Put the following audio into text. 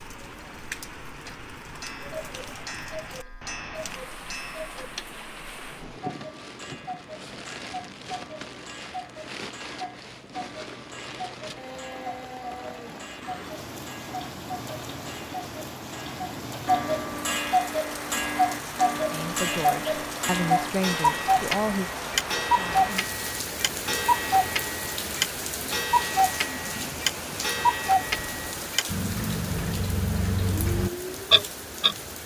George, having a stranger to all his